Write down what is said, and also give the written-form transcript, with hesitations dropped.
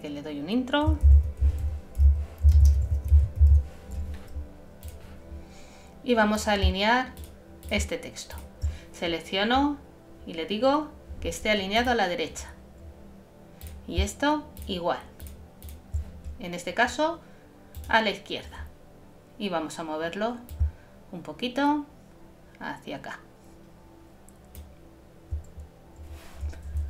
que le doy un intro. Y vamos a alinear este texto. Selecciono y le digo que esté alineado a la derecha. Y esto igual. En este caso a la izquierda. Y vamos a moverlo un poquito hacia acá.